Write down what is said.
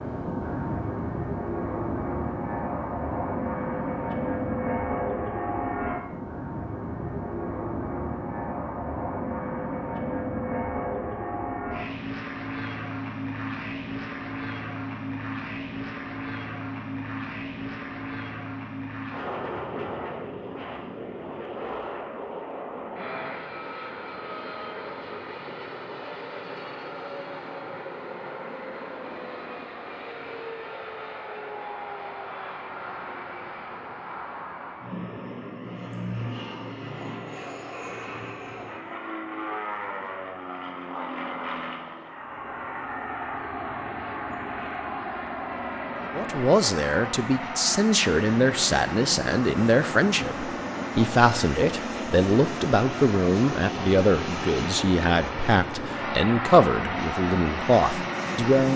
What was there to be censured in their sadness and in their friendship? He fastened it, then looked about the room at the other goods he had packed and covered with a linen cloth. Well,